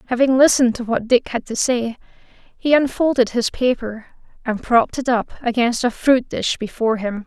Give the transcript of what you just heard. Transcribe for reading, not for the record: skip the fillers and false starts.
Having listened to what Dick had to say, he unfolded his paper and propped it up against a fruit dish before him.